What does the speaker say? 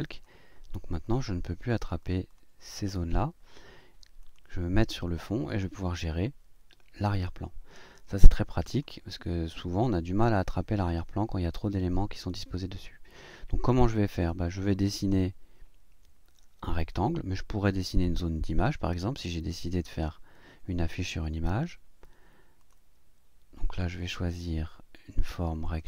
Donc maintenant je ne peux plus attraper ces zones là. Je vais me mettre sur le fond et je vais pouvoir gérer l'arrière-plan. Ça c'est très pratique parce que souvent on a du mal à attraper l'arrière-plan quand il y a trop d'éléments qui sont disposés dessus. Donc comment je vais faire? Je vais dessiner un rectangle, mais je pourrais dessiner une zone d'image par exemple si j'ai décidé de faire une affiche sur une image. Donc là je vais choisir une forme rectangle.